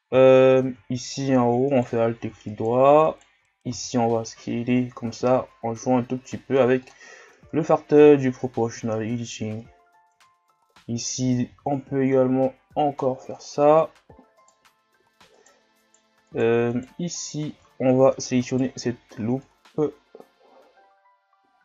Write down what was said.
Ici en haut, on fait Alt et clic droit. Ici, on va scaler comme ça. On joue un tout petit peu avec le facteur du proportional editing. Ici, on peut également encore faire ça. Ici, on va sélectionner cette loupe.